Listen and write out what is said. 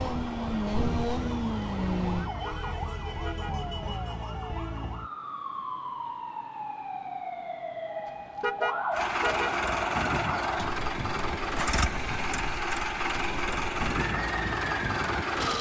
(no speech)